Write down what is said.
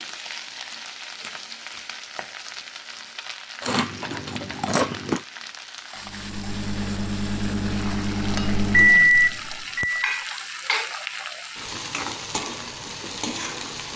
(no speech)